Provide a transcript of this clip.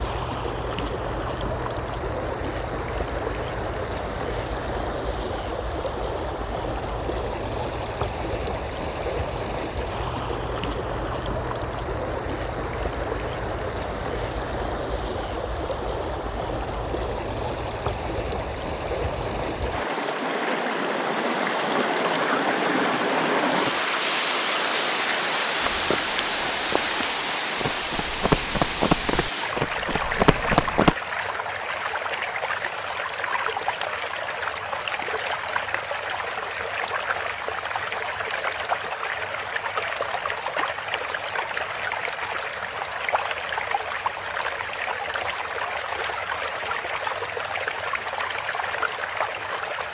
(no speech)